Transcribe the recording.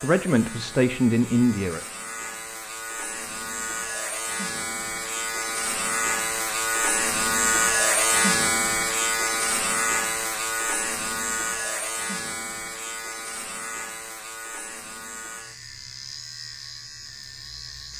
The regiment was stationed in India.